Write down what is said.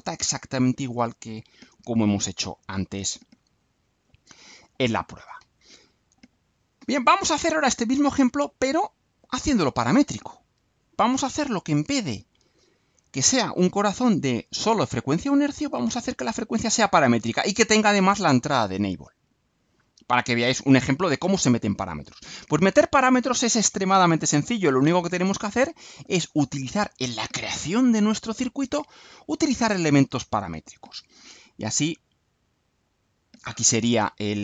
comporta exactamente igual que como hemos hecho antes en la prueba. Bien, vamos a hacer ahora este mismo ejemplo, pero haciéndolo paramétrico. Vamos a hacer lo que en vez de que sea un corazón de solo frecuencia 1 hercio, vamos a hacer que la frecuencia sea paramétrica y que tenga además la entrada de enable. Para que veáis un ejemplo de cómo se meten parámetros. Pues meter parámetros es extremadamente sencillo. Lo único que tenemos que hacer es utilizar en la creación de nuestro circuito, utilizar elementos paramétricos. Y así, aquí sería el